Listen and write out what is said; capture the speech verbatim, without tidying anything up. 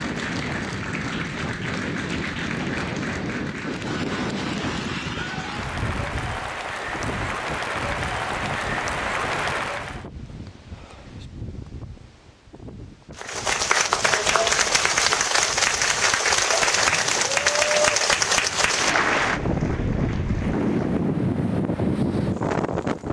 (no speech)